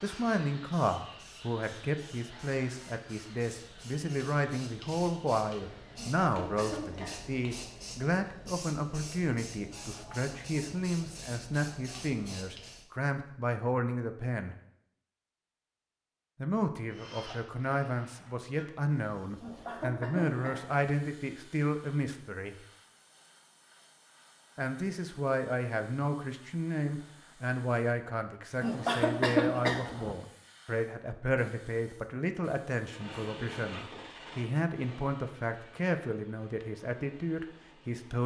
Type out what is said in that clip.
The smiling car, who had kept his place at his desk, busily writing the whole while, now rose to his feet, glad of an opportunity to stretch his limbs and snap his fingers, cramped by holding the pen. The motive of her connivance was yet unknown, and the murderer's identity still a mystery. And this is why I have no Christian name, and why I can't exactly say where I was born. Fred had apparently paid but little attention to the prisoner. He had, in point of fact, carefully noted his attitude, his tone,